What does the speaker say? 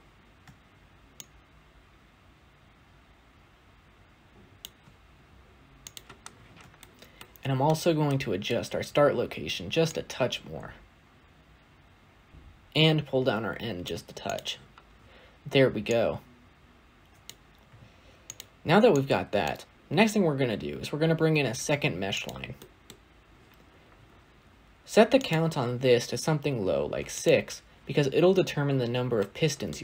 And I'm also going to adjust our start location just a touch more. And pull down our end just a touch. There we go. Now that we've got that, the next thing we're going to do is we're going to bring in a second mesh line. Set the count on this to something low, like 6, because it'll determine the number of pistons